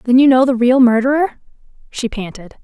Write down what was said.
Then you know the real murderer? She panted.